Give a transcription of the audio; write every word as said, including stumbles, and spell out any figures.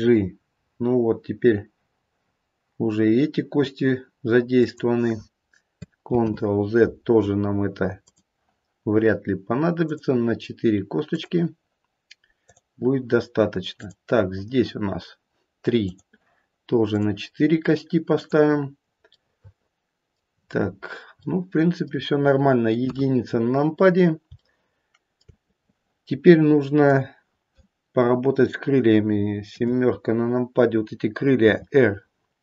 Ну вот теперь уже и эти кости задействованы. контрол зет тоже нам это вряд ли понадобится. На четыре косточки будет достаточно. Так, здесь у нас три. Тоже на четыре кости поставим. Так, ну в принципе все нормально. Единица на нампаде. Теперь нужно поработать с крыльями. Семерка на нампаде. Вот эти крылья R